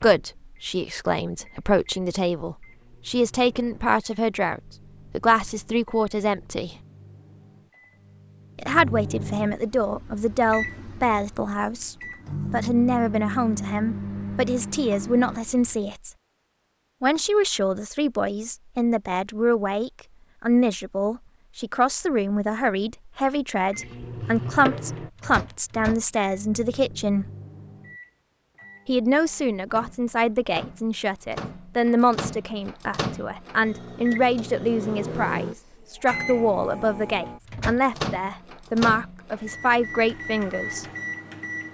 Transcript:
"Good," she exclaimed, approaching the table. "She has taken part of her draught. The glass is 3/4 empty." It had waited for him at the door of the dull, bare little house, but had never been a home to him. But his tears would not let him see it. When she was sure the 3 boys in the bed were awake and miserable, she crossed the room with a hurried, heavy tread, and clumped down the stairs into the kitchen. He had no sooner got inside the gate and shut it than the monster came back to her, and, enraged at losing his prize, struck the wall above the gate and left there the mark of his 5 great fingers.